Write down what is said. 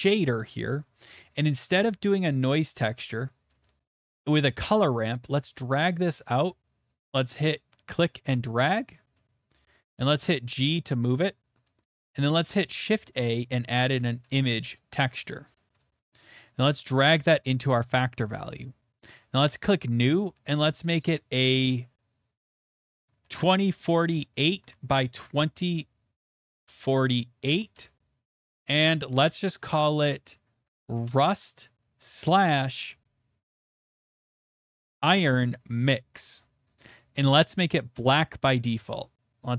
shader here. And instead of doing a noise texture with a color ramp, let's drag this out. Let's hit click and drag. And let's hit G to move it. And then let's hit Shift A and add in an image texture. Now let's drag that into our factor value. Now let's click new and let's make it a 2048 by 2048. And let's just call it Rust / Iron Mix. And let's make it black by default.